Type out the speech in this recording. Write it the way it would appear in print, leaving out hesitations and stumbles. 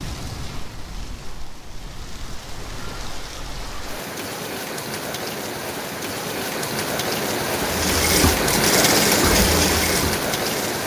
(no speech)